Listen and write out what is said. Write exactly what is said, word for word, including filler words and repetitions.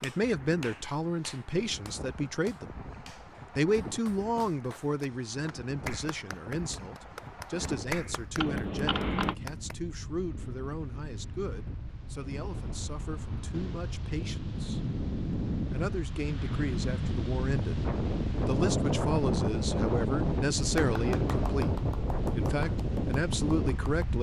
It may have been their tolerance and patience that betrayed them. They wait too long before they resent an imposition or insult, just as ants are too energetic and cats too shrewd for their own highest good, so the elephants suffer from too much patience. And others gained degrees after the war ended. The list which follows is, however, necessarily incomplete. In fact, an absolutely correct list